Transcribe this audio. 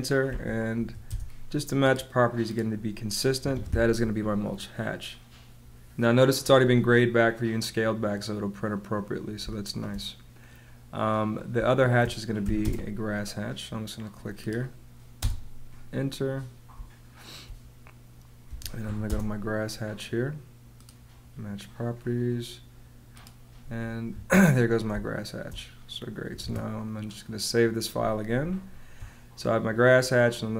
and just to match properties again to be consistent, that is going to be my mulch hatch. Now notice it's already been grayed back for you and scaled back so it'll print appropriately, so that's nice. The other hatch is going to be a grass hatch, so I'm just going to click here, enter, and I'm going to go to my grass hatch here, match properties, and there goes my grass hatch. So great, so now I'm just going to save this file again. So I have my grass hatch, and